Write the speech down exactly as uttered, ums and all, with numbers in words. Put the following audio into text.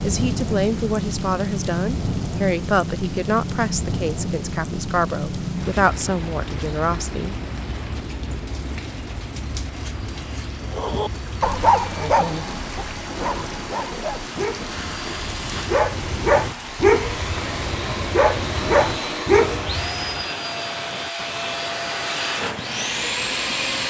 Is he to blame for what his father has done?" Harry felt that he could not press the case against Captain Scarborough without some want of generosity. Okay.